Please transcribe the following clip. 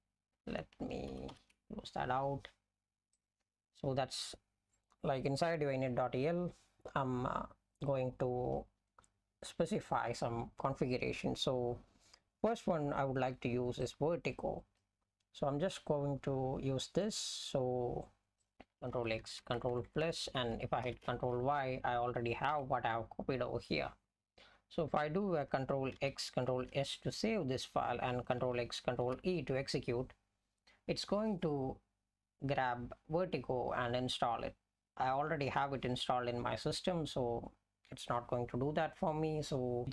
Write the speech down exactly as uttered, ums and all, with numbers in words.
let me close that out. So that's like inside your init.el. I'm uh, going to specify some configuration. So first one I would like to use is Vertigo. So I'm just going to use this. So control X, control plus, and if I hit control Y, I already have what I have copied over here. So if I do a control X, control S to save this file and control X, control E to execute, it's going to grab Vertigo and install it. I already have it installed in my system, so it's not going to do that for me. So